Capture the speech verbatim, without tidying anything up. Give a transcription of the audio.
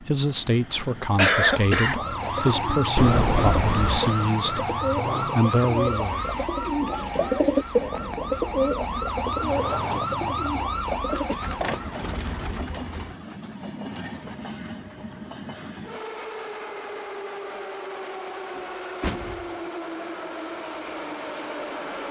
His estates were confiscated, his personal property seized, and there we were.